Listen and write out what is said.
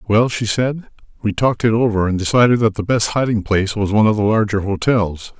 "Well," she said, "we talked it over and decided that the best hiding place was one of the larger hotels.